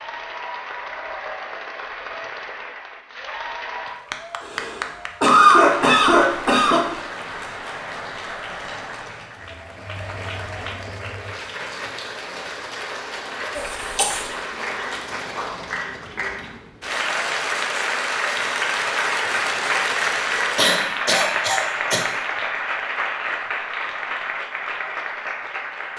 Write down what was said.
(no speech)